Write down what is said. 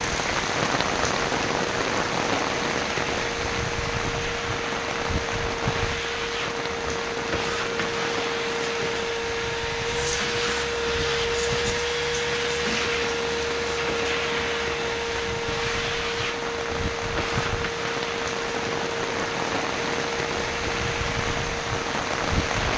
(no speech)